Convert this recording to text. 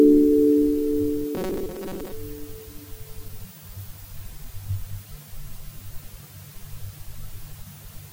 (no speech)